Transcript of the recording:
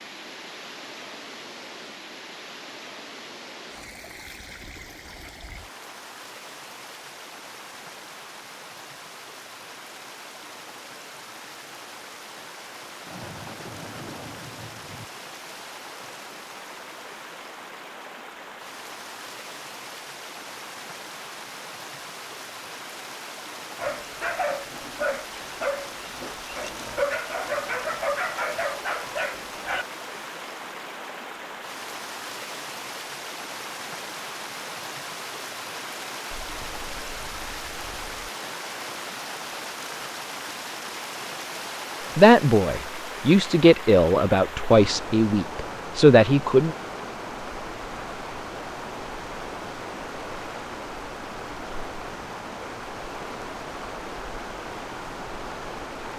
That boy used to get ill about twice a week, so that he couldn't.